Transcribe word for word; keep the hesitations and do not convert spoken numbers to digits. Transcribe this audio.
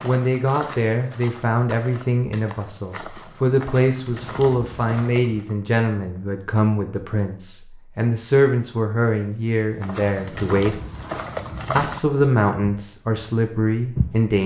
When they got there they found everything in a bustle, for the place was full of fine ladies and gentlemen who had come with the Prince, and the servants were hurrying here and there to wait. Paths over the mountains are slippery and dangerous.